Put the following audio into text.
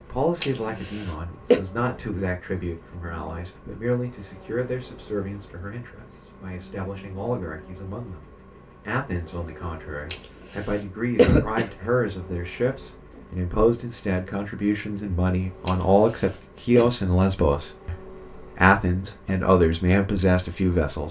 The policy of Lacedaemon was not to exact tribute from her allies, but merely to secure their subservience to her interests by establishing oligarchies among them. Athens, on the contrary, had by degrees deprived hers of their ships, and imposed instead contributions in money on all except Chios and Lesbos. Athens and others may have possessed a few vessels,